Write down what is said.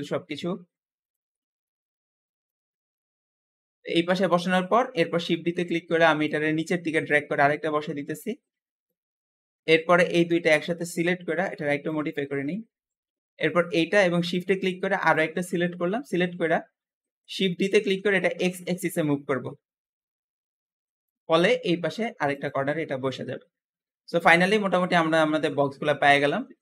সবকিছু এই পাশে বসানোর পর এরপর শিফট ডিতে ক্লিক করে আমি এটারে নিচের দিকে ড্র্যাগ করে আরেকটা বসে দিতেছি। এরপরে এই দুইটা একসাথে সিলেক্ট করে এটা একটু মডিফাই করে নিই। এরপর এইটা এবং শিফটে ক্লিক করে আরো একটা সিলেক্ট করলাম, সিলেক্ট করে শিফট ডিতে ক্লিক করে এটা এক্স অ্যাক্সিসে মুভ করব, ফলে এই পাশে আরেকটা কর্নারে এটা বসে যাবে। সো ফাইনালি মোটামুটি আমরা আমাদের বক্সগুলো পেয়ে গেলাম।